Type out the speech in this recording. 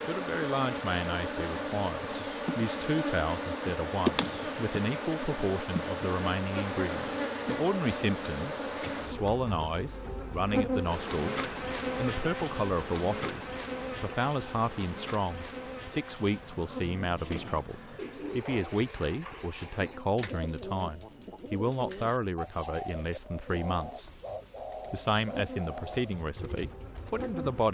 Should a very large mayonnaise be required, use 2 fowls instead of 1, with an equal proportion of the remaining ingredients. The ordinary symptoms, swollen eyes, running at the nostrils, and the purple colour of the wattle. If a fowl is hearty and strong, 6 weeks will see him out of his trouble. If he is weakly or should take cold during the time, he will not thoroughly recover in less than 3 months. The same as in the preceding recipe, put into the body